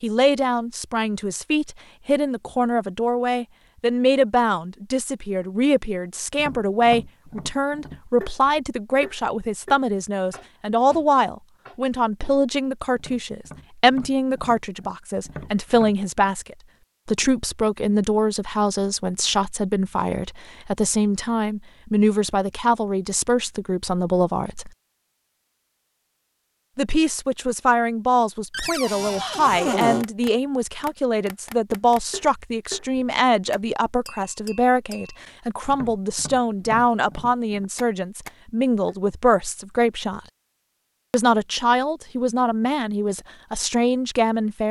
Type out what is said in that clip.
He lay down, sprang to his feet, hid in the corner of a doorway, then made a bound, disappeared, reappeared, scampered away, returned, replied to the grape shot with his thumb at his nose, and all the while went on pillaging the cartouches, emptying the cartridge boxes, and filling his basket. The troops broke in the doors of houses whence shots had been fired. At the same time, maneuvers by the cavalry dispersed the groups on the boulevards. The piece which was firing balls was pointed a little high, and the aim was calculated so that the ball struck the extreme edge of the upper crest of the barricade and crumbled the stone down upon the insurgents, mingled with bursts of grape shot. He was not a child, he was not a man, he was a strange gamin fair